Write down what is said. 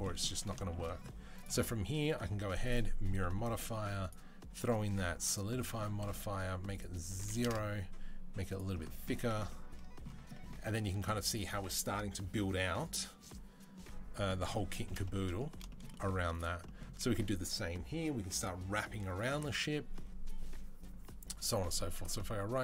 or it's just not going to work. So from here I can go ahead, mirror modifier, throw in that solidify modifier, make it 0, make it a little bit thicker, and then you can kind of see how we're starting to build out the whole kit and caboodle around that. So we can do the same here. We can start wrapping around the ship, so on and so forth. So if I go right